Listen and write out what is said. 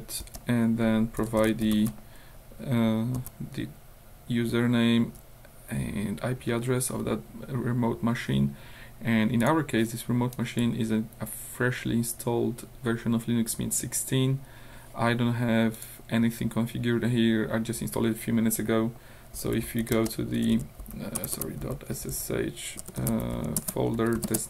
and then provide the username and IP address of that remote machine. And in our case, this remote machine is a freshly installed version of Linux Mint 16. I don't have anything configured here. I just installed it a few minutes ago. So if you go to the .ssh folder,